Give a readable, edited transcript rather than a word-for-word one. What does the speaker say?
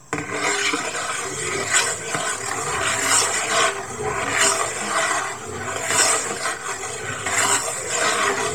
(no speech)